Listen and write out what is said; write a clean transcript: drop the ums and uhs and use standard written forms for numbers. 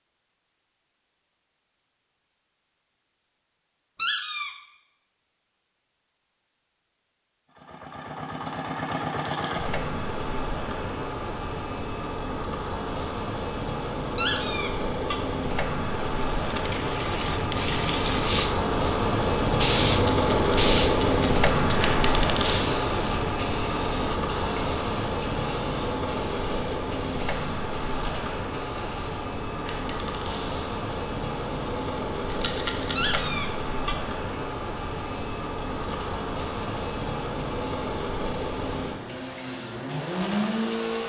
(no speech)